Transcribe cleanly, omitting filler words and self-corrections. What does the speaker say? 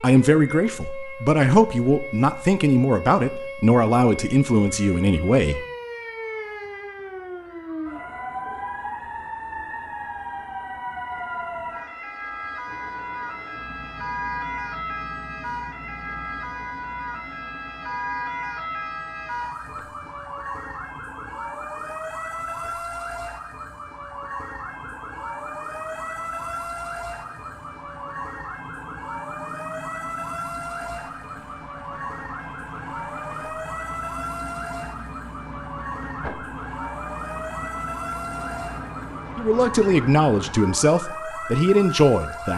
I am very grateful, but I hope you will not think any more about it, nor allow it to influence you in any way. He reluctantly acknowledged to himself that he had enjoyed the